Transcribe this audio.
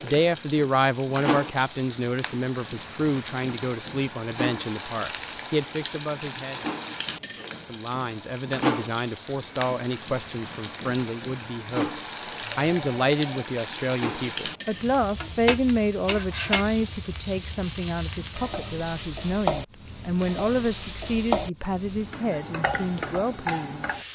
The day after the arrival, one of our captains noticed a member of his crew trying to go to sleep on a bench in the park. He had fixed above his head some lines, evidently designed to forestall any questions from friendly would-be hosts. I am delighted with the Australian people. At last, Fagin made Oliver try if he could take something out of his pocket without his knowing it. And when Oliver succeeded, he patted his head and seemed well pleased.